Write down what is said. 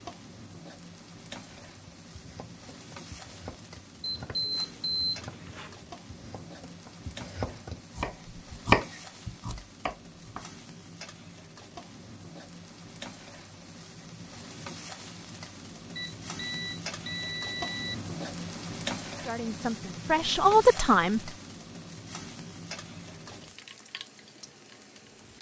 Starting something fresh all the time.